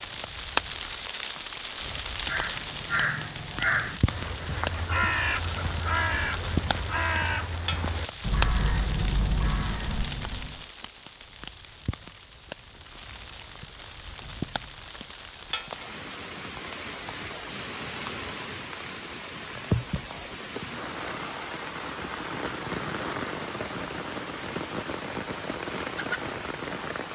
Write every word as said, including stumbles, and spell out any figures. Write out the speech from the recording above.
(no speech)